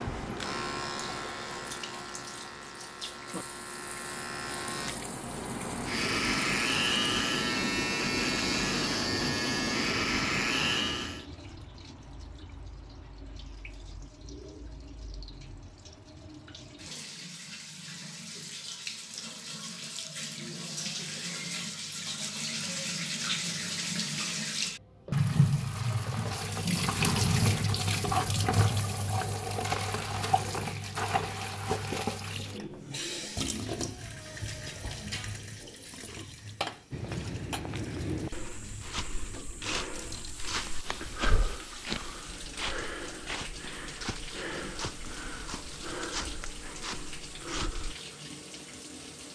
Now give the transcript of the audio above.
(no speech)